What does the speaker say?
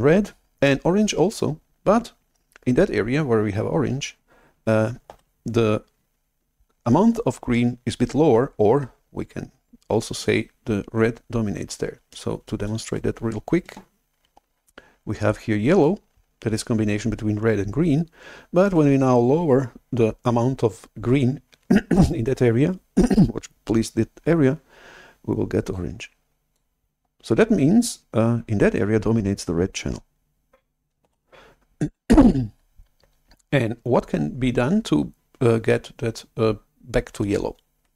red and orange also, but in that area where we have orange, the amount of green is a bit lower, or we can also say the red dominates there. So to demonstrate that real quick, we have here yellow, that is combination between red and green, but when we now lower the amount of green in that area, which please that area, we will get orange. So that means in that area dominates the red channel. And what can be done to get that back to yellow?